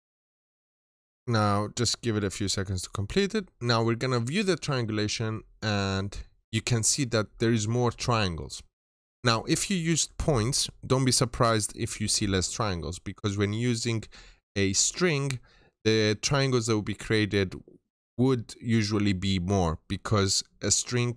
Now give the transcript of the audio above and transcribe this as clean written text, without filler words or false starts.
Now just give it a few seconds to complete it. Now we're gonna view the triangulation, and you can see that there is more triangles. Now if you used points, don't be surprised if you see less triangles, because when using a string, the triangles that will be created would usually be more, because a string